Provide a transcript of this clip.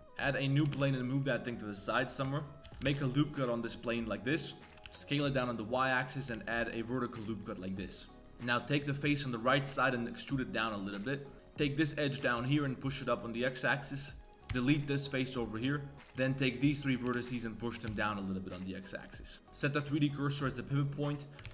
Add a new plane and move that thing to the side somewhere. Make a loop cut on this plane like this. Scale it down on the y-axis and add a vertical loop cut like this. Now take the face on the right side and extrude it down a little bit. Take this edge down here and push it up on the x-axis. Delete this face over here. Then take these 3 vertices and push them down a little bit on the x-axis. Set the 3D cursor as the pivot point.